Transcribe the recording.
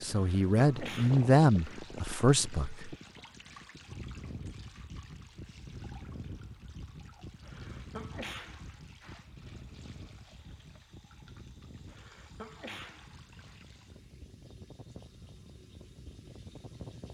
So he read in them the first book.